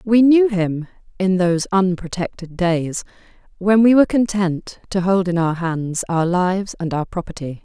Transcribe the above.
We knew him in those unprotected days, when we were content to hold in our hands our lives and our property.